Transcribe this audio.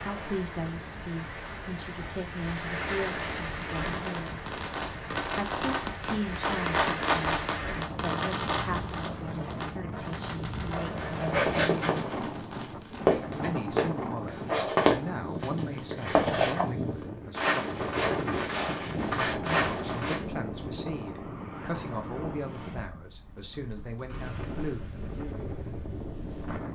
How pleased I used to be when she could take me into the field with her to gather berries. "I've proved to P and Tom," said Sam, "that it isn't half so good as the turnip tea she used to make for Nancy and Alice." Many soon followed, and now one may say that all England has flocked to the spring. I've got some good plants for seed, cutting off all the other flowers as soon as they went out of bloom.